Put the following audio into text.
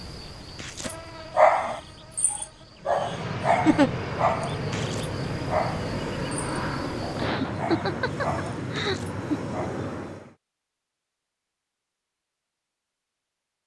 (no speech)